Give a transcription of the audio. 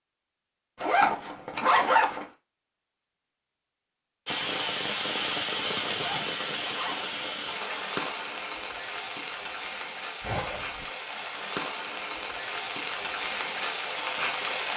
(no speech)